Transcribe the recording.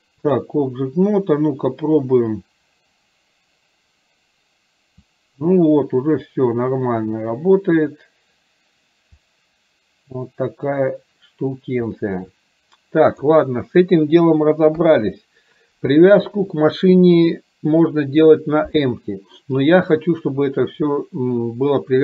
Так, Object Note, ну-ка пробуем. Ну вот, уже все нормально работает. Вот такая штукенция. Так, ладно, с этим делом разобрались. Привязку к машине можно делать на Empty. Но я хочу, чтобы это все было привязано.